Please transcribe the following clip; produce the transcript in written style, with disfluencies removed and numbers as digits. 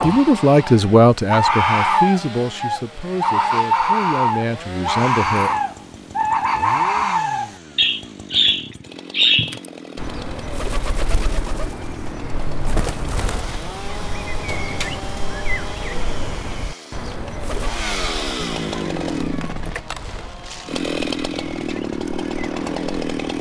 He would have liked as well to ask her how feasible she supposed it for a poor young man to resemble her.